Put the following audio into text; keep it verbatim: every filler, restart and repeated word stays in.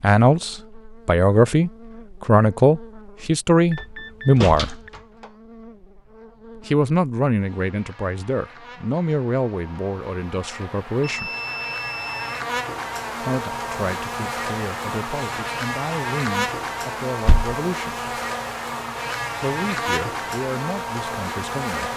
annals, biography, chronicle, history, memoir. He was not running a great enterprise there, no mere railway board or industrial corporation. Horta tried to keep clear of their politics and die winning after a long revolution. So we here, we are not this country's government.